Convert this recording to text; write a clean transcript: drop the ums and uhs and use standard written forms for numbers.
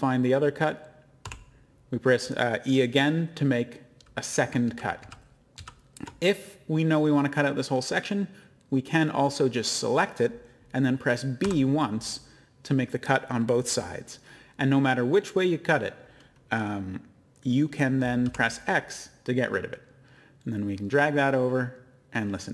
find the other cut. We press E again to make a second cut. If we know we want to cut out this whole section, we can also just select it and then press B once to make the cut on both sides. And no matter which way you cut it, you can then press X to get rid of it. And then we can drag that over and listen.